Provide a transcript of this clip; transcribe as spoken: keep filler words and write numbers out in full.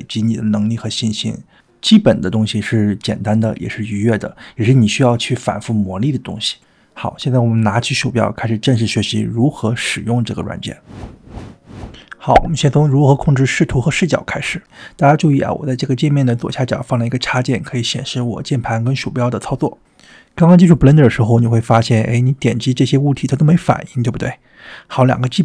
及你的能力和信心。基本的东西是简单的，也是愉悦的，也是你需要去反复磨砺的东西。好，现在我们拿起鼠标开始正式学习如何使用这个软件。好，我们先从如何控制视图和视角开始。大家注意啊，我在这个界面的左下角放了一个插件，可以显示我键盘跟鼠标的操作。刚刚接触 Blender 的时候，你会发现，哎，你点击这些物体它都没反应，对不对？好，两个基